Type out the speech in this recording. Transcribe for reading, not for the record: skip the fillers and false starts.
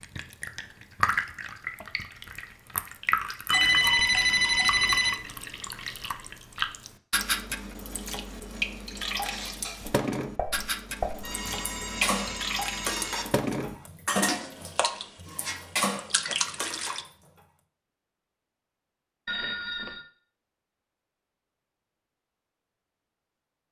(no speech)